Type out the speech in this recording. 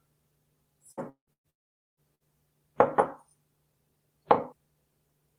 (no speech)